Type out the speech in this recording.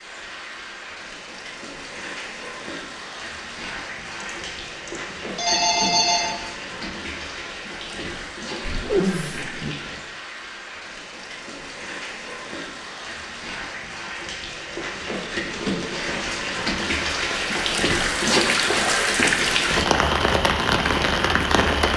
(no speech)